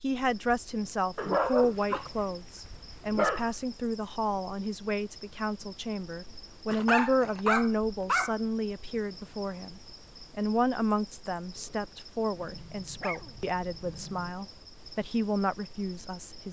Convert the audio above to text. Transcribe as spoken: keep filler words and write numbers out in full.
He had dressed himself in cool white clothes, and was passing through the hall on his way to the council chamber, when a number of young nobles suddenly appeared before him, and one amongst them stepped forward and spoke. He added with a smile, "that he will not refuse us his